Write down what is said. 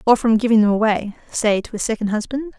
or from giving them away, say to a second husband,